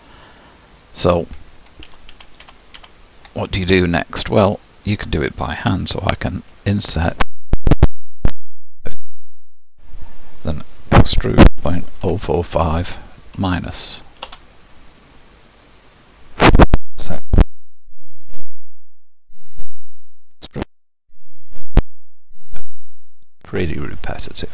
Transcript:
So what do you do next? Well, you can do it by hand, so I can insert, then extrude 0.045 minus. Pretty repetitive.